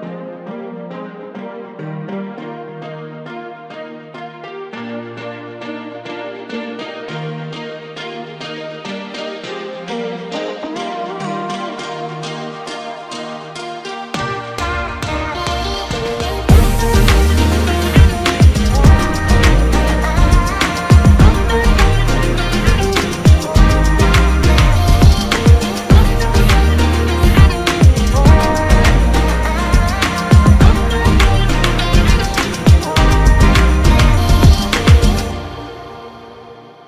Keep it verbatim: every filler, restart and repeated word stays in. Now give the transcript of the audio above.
(no speech)